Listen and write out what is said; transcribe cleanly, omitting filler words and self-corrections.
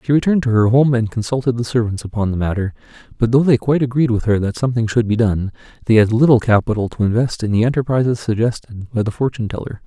She returned to her home and consulted the servants upon the matter, but though they quite agreed with her that something should be done, they had little capital to invest in the enterprises suggested by the fortune-teller.